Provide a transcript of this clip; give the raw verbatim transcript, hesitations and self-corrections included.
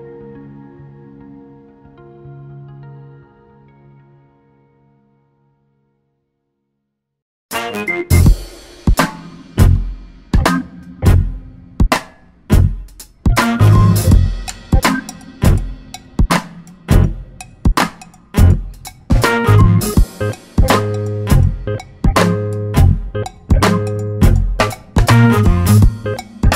(no speech)